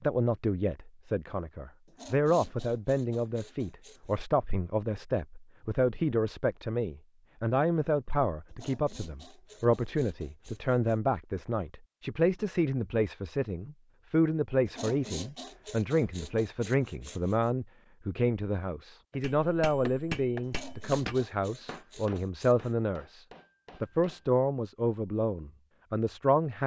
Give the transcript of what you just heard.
"That will not do yet," said Connachar. "They are off without bending of their feet, or stopping of their step, without heed or respect to me, and I am without power to keep up to them, or opportunity to turn them back this night." She placed a seat in the place for sitting, food in the place for eating, and drink in the place for drinking for the man who came to the house. He did not allow a living being to come to his house, only himself and the nurse. The first storm was overblown, and the strong